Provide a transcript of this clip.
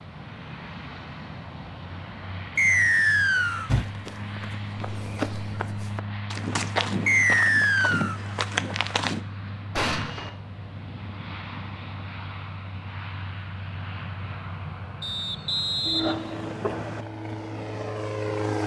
(no speech)